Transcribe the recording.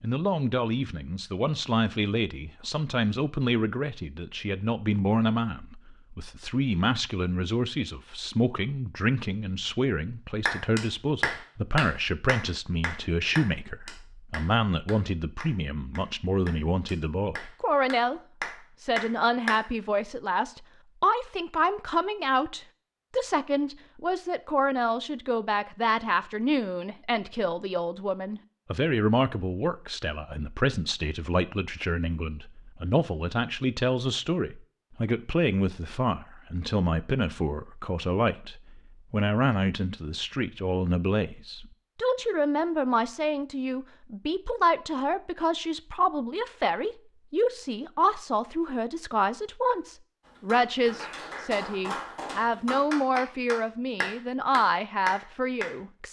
In the long dull evenings the once lively lady sometimes openly regretted that she had not been born a man, with the 3 masculine resources of smoking, drinking, and swearing placed at her disposal. The parish apprenticed me to a shoemaker, a man that wanted the premium much more than he wanted the boy. "Coronel," said an unhappy voice at last, "I think I'm coming out." The second was that Coronel should go back that afternoon and kill the old woman. A very remarkable work, Stella, in the present state of light literature in England. A novel that actually tells a story. I got playing with the fire until my pinafore caught alight, when I ran out into the street all in a blaze. "Don't you remember my saying to you, be polite to her because she's probably a fairy? You see, I saw through her disguise at once." "Wretches," said he, "have no more fear of me than I have for you."